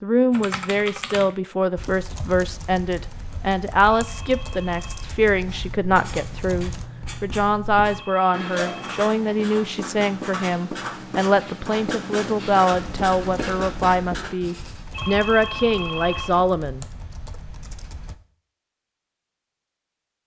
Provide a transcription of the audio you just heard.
The room was very still before the first verse ended, and Alice skipped the next, fearing she could not get through. For John's eyes were on her, showing that he knew she sang for him, and let the plaintive little ballad tell what her reply must be. Never a king like Solomon.